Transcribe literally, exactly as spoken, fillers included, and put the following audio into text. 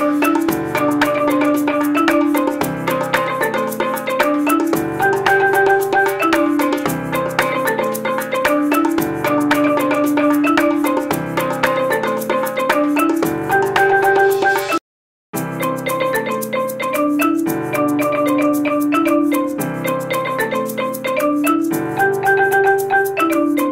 (no speech)